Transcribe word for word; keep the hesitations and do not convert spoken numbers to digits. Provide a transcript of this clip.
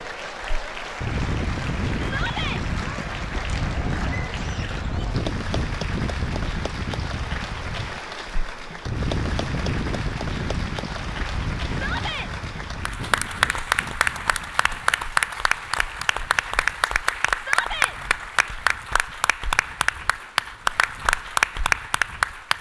(no speech)